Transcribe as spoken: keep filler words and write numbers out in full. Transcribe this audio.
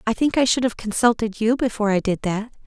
I think I should have consulted you before I did that.